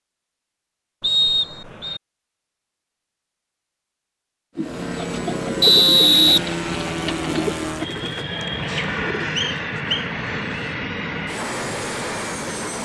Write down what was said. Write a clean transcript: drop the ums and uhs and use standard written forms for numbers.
(no speech)